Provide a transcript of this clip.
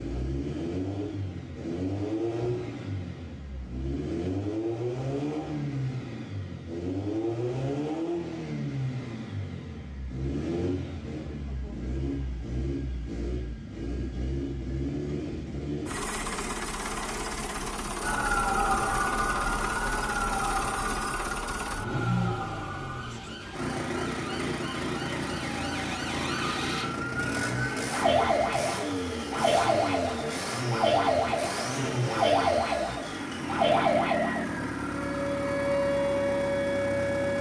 (no speech)